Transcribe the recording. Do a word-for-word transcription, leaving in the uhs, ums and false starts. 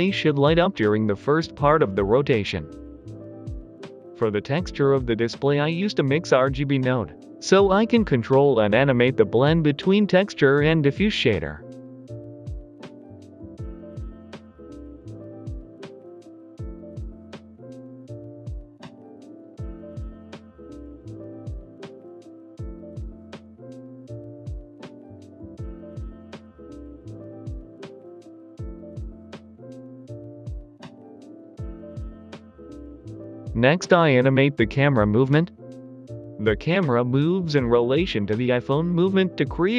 They should light up during the first part of the rotation. For the texture of the display, I used a mix R G B node, so I can control and animate the blend between texture and diffuse shader. Next, I animate the camera movement. The camera moves in relation to the iPhone movement to create